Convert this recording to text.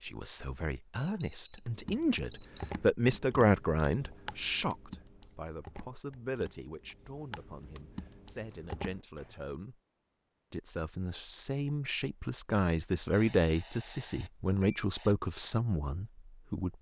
She was so very earnest and injured that Mr. Gradgrind, shocked by the possibility which dawned upon him, said in a gentler tone, itself in the same shapeless guise this very day to Sissy, when Rachel spoke of some one who would